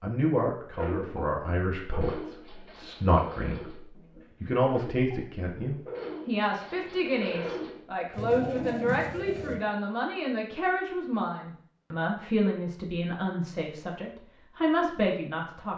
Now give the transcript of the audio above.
A new art color for our Irish poets. Snot-green. You can almost taste it, can't you? He asked 50 guineas. I closed with him directly, threw down the money, and the carriage was mine. Feeling this to be an unsafe subject, I must beg you not to talk